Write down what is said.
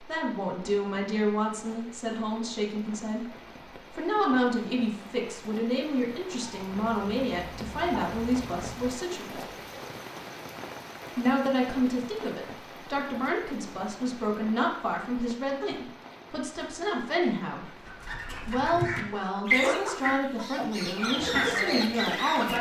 That won't do, my dear Watson, said Holmes, shaking his head. For no amount of itty fix would enable your interesting monomaniac to find out when these busts were situated. Now that I come to think of it, Dr. Barnacute's bust was broken not far from his red lane. Footsteps enough, anyhow. Well, there's Lestrade at the front window, and we shall soon know all about it.